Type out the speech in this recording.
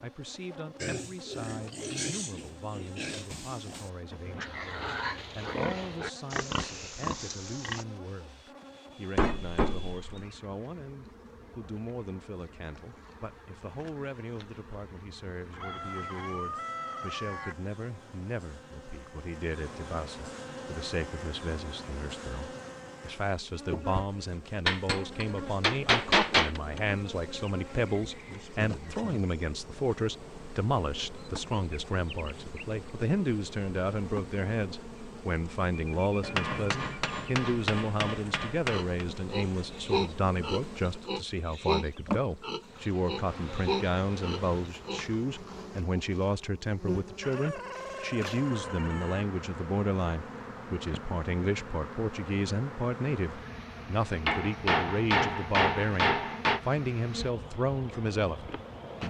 I perceived on every side innumerable volumes and repositories of ancient words, and all the science of the antediluvian world. He recognized the horse when he saw one, and will do more than fill a cantle. But if the whole revenue of the department he serves were to be his reward, Michel could never repeat what he did at Tibasa for the sake of Miss Vezis, the nurse girl. As fast as the bombs and cannonballs came upon me, I caught them in my hands like so many pebbles, and throwing them against the fortress, demolished the strongest ramparts of the place. But the Hindus turned out and broke their heads, when, finding lawlessness pleasant, Hindus and Mohammedans together raised an aimless sort of Donnybrook just to see how far they could go. She wore cotton print gowns and bulged shoes, and when she lost her temper with the children, she abused them in the language of the borderline, which is part English, part Portuguese, and part native. Nothing could equal the rage of the barbarian, finding himself thrown from his elephant.